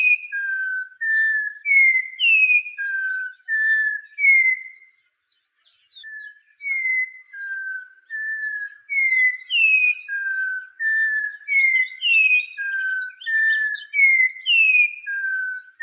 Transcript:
(no speech)